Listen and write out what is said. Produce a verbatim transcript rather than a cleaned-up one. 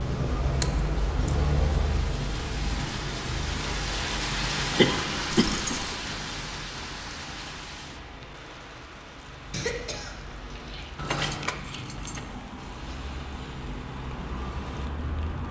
(no speech)